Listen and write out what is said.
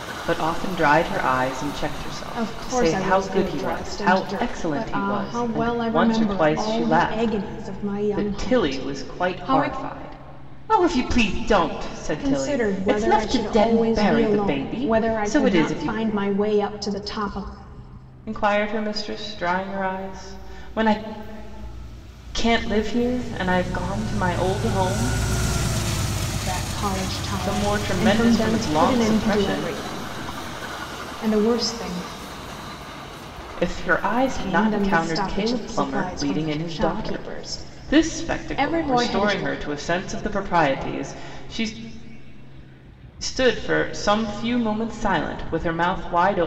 but often dried her eyes and checked herself. Of course, say how good he was, how excellent he was, how well and once or twice she laughed. But Tilly was quite horrified. "Oh, if you please don't," said Tilly. "It's left to dead and bury the baby. So it is if you find my way up to the top of..." inquired her mistress, drying her eyes. "When I can't live here, and I've gone to my old home." That college tower. The more tremendous from its long suppression. And the worst thing, if your eyes had not encountered Caleb Plummer leading in his daughter. This spectacle, restoring her to a sense of the proprieties, she stood for some few moments silent, with her mouth wide open.